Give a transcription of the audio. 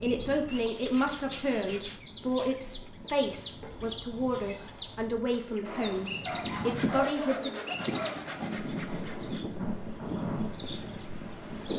In its opening, it must have turned, for its face was toward us and away from the cones. Its body with the...